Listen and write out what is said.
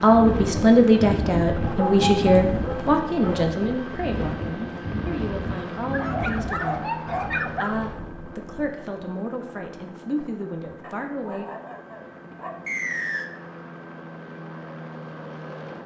All would be splendidly decked out, and we should hear, "Walk in, gentlemen, pray walk in. Here you will find all you please to want." Ah, the clerk felt a mortal fright and flew through the window, far away